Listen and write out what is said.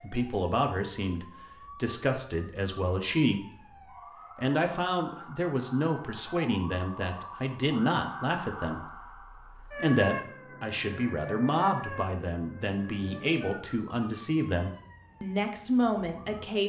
The people about her seemed disgusted as well as she, and I found there was no persuading them that I did not laugh at them, and that I should be rather mobbed by them than be able to undeceive them. Next moment, a cave